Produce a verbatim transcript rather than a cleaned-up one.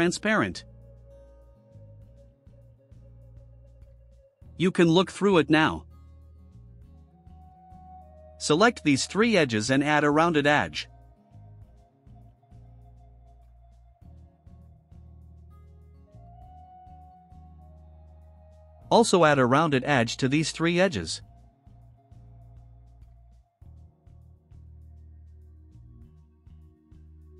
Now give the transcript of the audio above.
transparent. You can look through it now. Select these three edges and add a rounded edge. Also add a rounded edge to these three edges.